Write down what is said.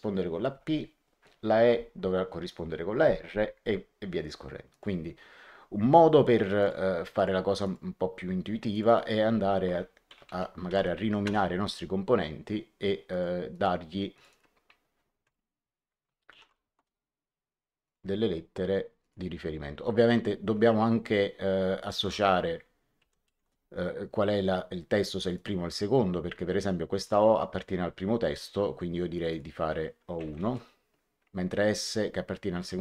corrispondere con la P, la E dovrà corrispondere con la R e via discorrendo. Quindi un modo per fare la cosa un po' più intuitiva è andare magari a rinominare i nostri componenti e dargli delle lettere di riferimento. Ovviamente dobbiamo anche associare qual è il testo, se è il primo o il secondo, perché per esempio questa O appartiene al primo testo, quindi io direi di fare O1, mentre S, che appartiene al secondo